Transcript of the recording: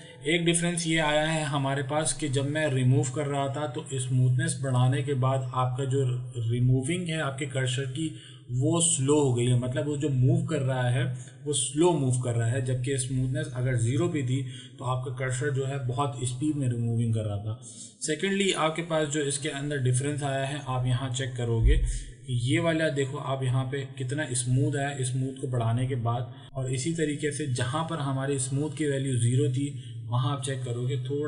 एक डिफरेंस ये आया है हमारे पास कि जब मैं रिमूव कर रहा था तो स्मूथनेस बढ़ाने के बाद आपका जो रिमूविंग है आपके कर्सर की वो स्लो हो गई है, मतलब वो जो मूव कर रहा है वो स्लो मूव कर रहा है, जबकि स्मूथनेस अगर 0 पे थी तो आपका कर्सर जो है बहुत स्पीड में रिमूविंग कर रहा था। सेकेंडली आपके पास जो इसके अंदर डिफरेंस आया है आप यहाँ चेक करोगे, ये वाला देखो आप यहाँ पे कितना स्मूथ है स्मूथ को बढ़ाने के बाद, और इसी तरीके से जहाँ पर हमारी स्मूथ की वैल्यू 0 थी वहाँ आप चेक करोगे थोड़ा